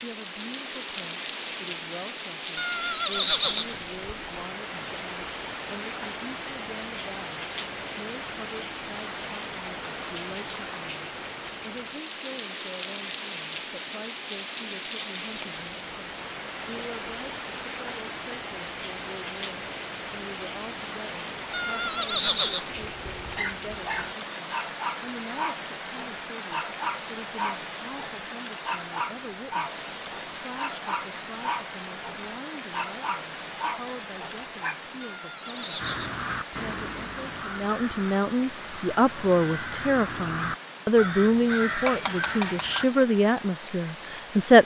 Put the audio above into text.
You have a beautiful plant. It is well sheltered. There is plenty of wood, water, and shade, and looking eastward down the valley, snow-covered crag-topped mountains delight the eye. It has been snowing for a long time, but Clyde says he will put me hunting next trip. We were obliged to pick out our specials to avoid rain, and we were all together. Probably we'll come to a place where it has been better consistently. On the night of September 30th, it was the most powerful thunderstorm I ever witnessed. Flash after flash of the most blinding lightning, followed by deafening peals of thunder. And as it echoed from mountain to mountain, the uproar was terrifying. Another booming report would seem to shiver the atmosphere and set